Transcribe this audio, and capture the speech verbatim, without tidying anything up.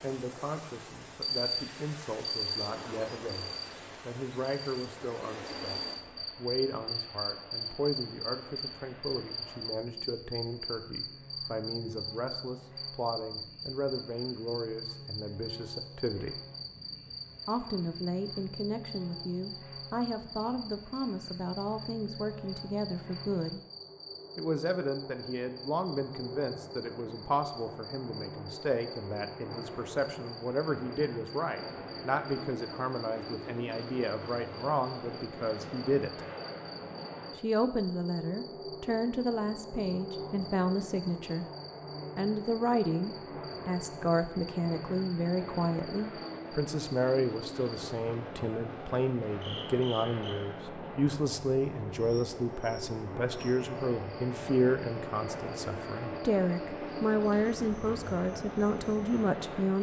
and the consciousness that the insult was not yet avenged, that his rancor was still unexpressed, weighed on his heart and poisoned the artificial tranquility which he managed to obtain in Turkey by means of restless, plodding, and rather vainglorious and ambitious activity. Often of late, in connection with you, I have thought of the promise about all things working together for good. It was evident that he had long been convinced that it was impossible for him to make a mistake, and that, in his perception, whatever he did was right, not because it harmonized with any idea of right and wrong, but because he did it. She opened the letter, turned to the last page, and found the signature. "And the writing?" asked Garth mechanically and very quietly. Princess Mary was still the same timid, plain maiden, getting on in years, uselessly and joylessly passing the best years of her life in fear and constant suffering. "Derek, my wires and postcards have not told you much beyond